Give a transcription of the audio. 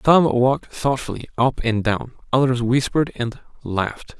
Tom walked thoughtfully up and down. Others whispered and laughed.